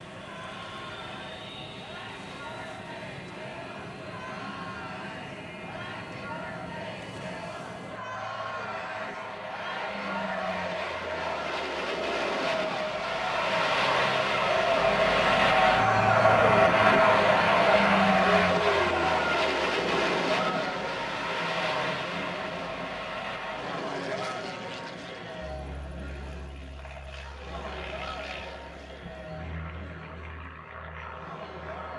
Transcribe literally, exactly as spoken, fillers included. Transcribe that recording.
(no speech)